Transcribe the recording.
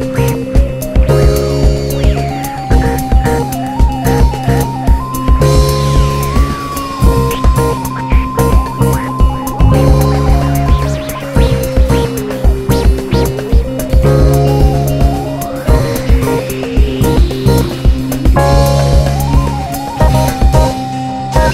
(no speech)